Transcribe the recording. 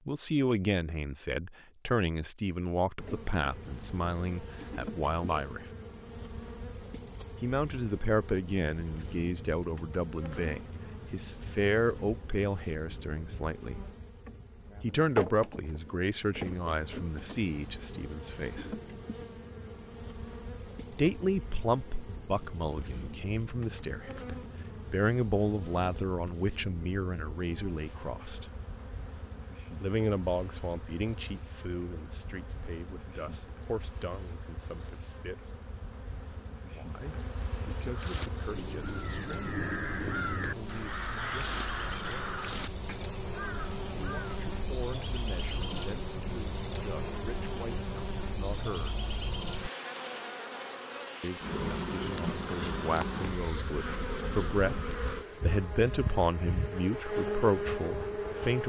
"We'll see you again," Haines said, turning as Stephen walked up the path and smiling at Wild Irish. He mounted to the parapet again and gazed out over Dublin Bay, his fair oak-pale hair stirring slightly. He turned abruptly his grey searching eyes from the sea to Stephen's face. Stately, plump Buck Mulligan came from the stairhead, bearing a bowl of lather on which a mirror and a razor lay crossed. Living in a bog swamp, eating cheap food in the streets paved with dust, horse dung and consumptive spits. Why? Because he was the cursed Jesuit strangler who told you he walked his sword to the measure and then dug rich white pelts, not hers. Stephen on a coat of waxen rosewood. Her breath, that had bent upon him, mute, reproachful, faint